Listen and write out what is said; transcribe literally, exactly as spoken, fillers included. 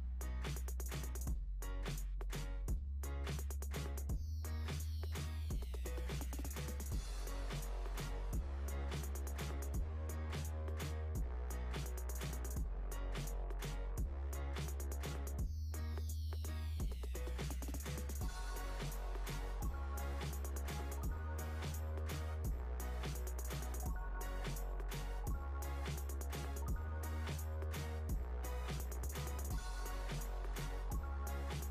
(no speech)